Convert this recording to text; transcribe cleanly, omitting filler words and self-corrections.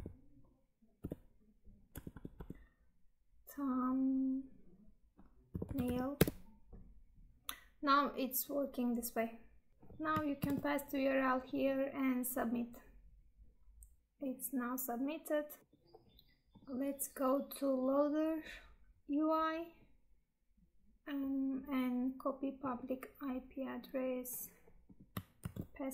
thumbnail. Now it's working this way. Now you can paste the URL here and submit. It's now submitted. Let's go to Loader UI and copy public IP address.